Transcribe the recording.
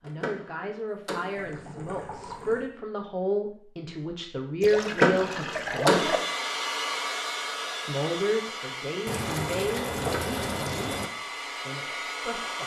Another geyser of fire and smoke spurted from the hole into which the rear wheel had plunged. Smoldered for days and days, then it burst